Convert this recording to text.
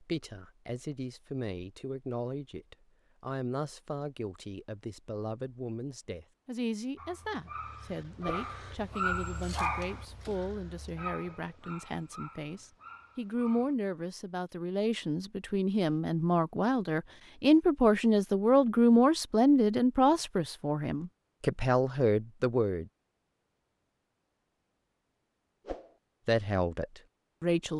bitter as it is for me to acknowledge it. I am thus far guilty of this beloved woman's death." "As easy as that," said Lake, chucking a little bunch of grapes full into Sir Harry Bracton's handsome face. He grew more nervous about the relations between him and Mark Wilder in proportion as the world grew more splendid and prosperous for him. Capel heard the word that held it. Rachel